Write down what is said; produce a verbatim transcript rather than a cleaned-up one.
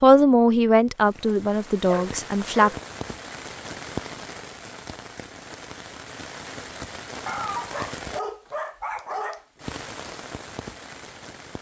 Furthermore, he went up to one of the dogs and flapped